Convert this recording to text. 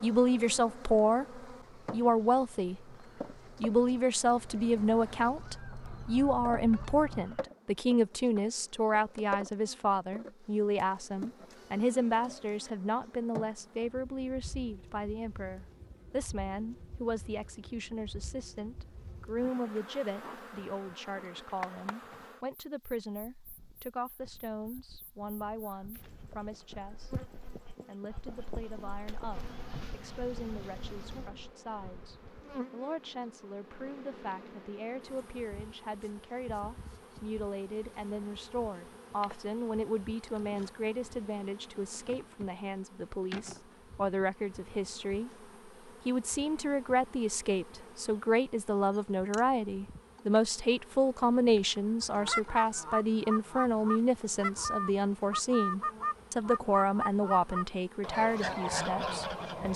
You believe yourself poor? You are wealthy. You believe yourself to be of no account? You are important. The king of Tunis tore out the eyes of his father, Uli Asim, and his ambassadors have not been the less favorably received by the emperor. This man, who was the executioner's assistant, groom of the gibbet, the old charters call him, went to the prisoner, took off the stones, one by one, from his chest, and lifted the plate of iron up, exposing the wretch's crushed sides. The Lord Chancellor proved the fact that the heir to a peerage had been carried off, mutilated, and then restored. Often, when it would be to a man's greatest advantage to escape from the hands of the police, or the records of history, he would seem to regret the escape, so great is the love of notoriety. The most hateful combinations are surpassed by the infernal munificence of the unforeseen. Of the quorum and the wapentake retired a few steps, and